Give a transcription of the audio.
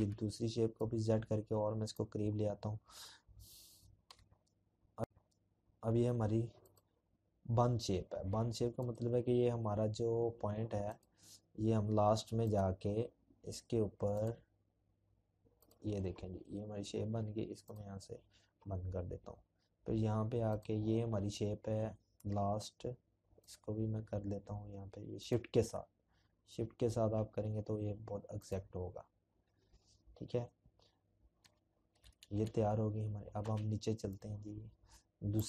एक दूसरी शेप को भी Z करके और मैं इसको करीब ले आता हूँ। अब ये हमारी बंद शेप है। बंद शेप का मतलब है कि ये हमारा जो पॉइंट है ये हम लास्ट में जाके इसके ऊपर, ये देखें जी, ये हमारी शेप बन गई। इसको मैं यहाँ से बंद कर देता हूँ। फिर यहाँ पे आके ये हमारी शेप है लास्ट, इसको भी मैं कर लेता हूँ यहाँ पे। ये शिफ्ट के साथ आप करेंगे तो ये बहुत एग्जैक्ट होगा। ठीक है, ये तैयार हो गई हमारी। अब हम नीचे चलते हैं जी।